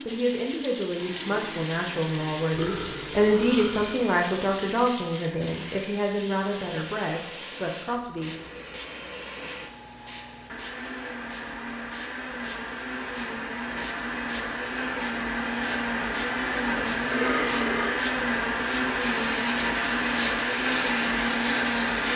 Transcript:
But he is individually much more natural than Allworthy; and indeed is something like what Dr. Johnson would have been, if he had been rather better bred, less crotchety.